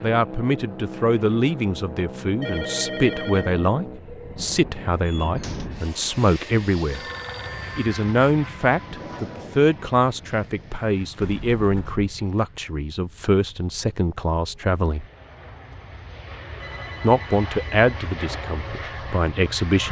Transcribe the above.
They are permitted to throw the leavings of their food and spit where they like, sit how they like, and smoke everywhere. It is a known fact that the third-class traffic pays for the ever-increasing luxuries of first and second-class travelling. Not want to add to the discomfort by an exhibition